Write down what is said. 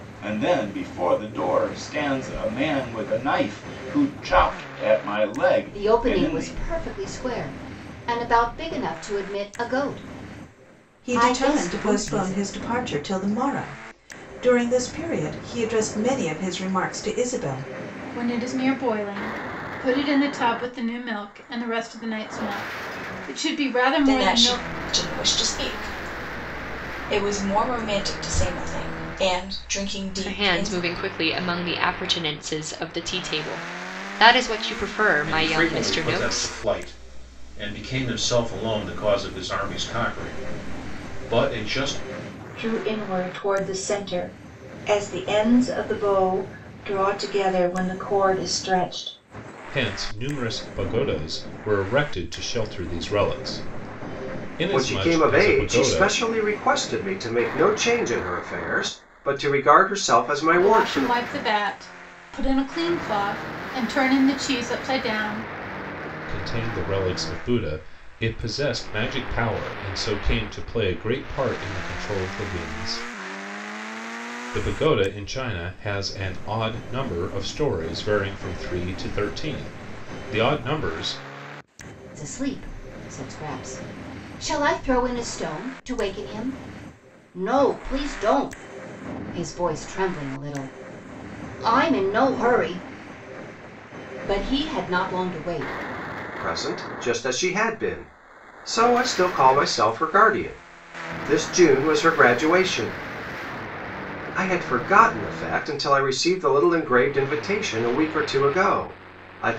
And then before the door stands a man with a knife who chopped at my leg. The opening was perfectly square and about big enough to admit a goat. He determined to postpone his departure till the morrow. During this period, he addressed many of his remarks to Isabel. When it is near boiling, put it in the tub with the new milk and the rest of the night's milk. It should be rather more than milk. She didn't wish to speak. It was more romantic to say nothing, and drinking deep. Her hands moving quickly among the appurtenances of the tea table. That is what you prefer, my young Mr. Noakes. Flight, and became himself alone the cause of his army's conquering. But it just drew inward toward the center, as the ends of the bow draw together when the cord is stretched. Hence, numerous pagodas were erected to shelter these relics. When she came of age, she specially requested me to make no change in her affairs, but to regard herself as my ward. Wash and wipe the bat, put in a clean cloth, and turn in the cheese upside down. Contained the relics of Buddha. It possessed magic power, and so came to play a great part in the control of the winds. The pagoda in China has an odd number of stories varying from 3 to 13. The odd numbers... He's asleep, said Scraps. Shall I throw in a stone to waken him? No, please don't, his voice trembling a little. I'm in no hurry. But he had not long to wait. Present, just as she had been. So I still call myself her guardian. This June was her graduation. I had forgotten the fact until I received the little engraved invitation a week or two ago.